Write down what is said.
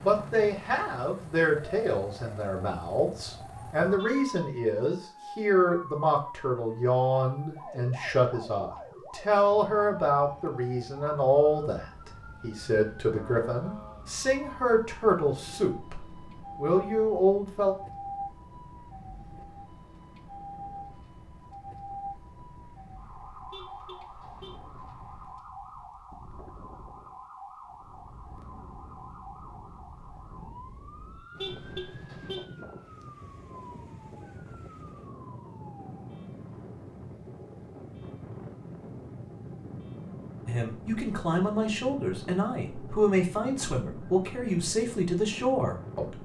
but they have their tails in their mouths. And the reason is, here the Mock Turtle yawned and shut his eye. "Tell her about the reason and all that," he said to the Griffin. "Sing her turtle soup, will you, old fellow?" "You can climb on my shoulders, and I, who am a fine swimmer, will carry you safely to the shore."